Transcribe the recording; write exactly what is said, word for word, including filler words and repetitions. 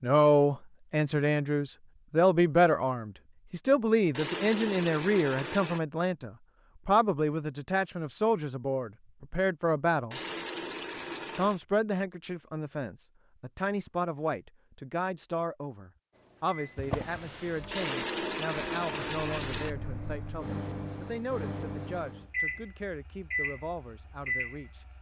"No," answered Andrews. "They'll be better armed." He still believed that the engine in their rear had come from Atlanta, probably with a detachment of soldiers aboard, prepared for a battle. Tom spread the handkerchief on the fence, a tiny spot of white, to guide Star over. Obviously, the atmosphere had changed now that Alf was no longer there to incite trouble, but they noticed that the judge took good care to keep the revolvers out of their reach.